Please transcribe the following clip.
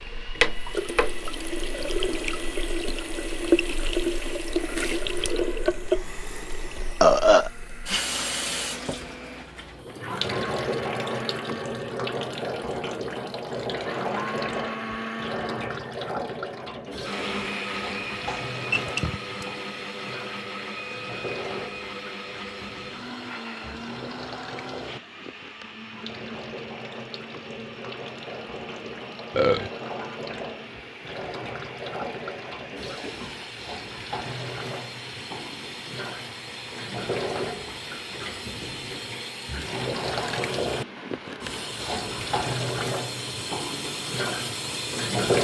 (no speech)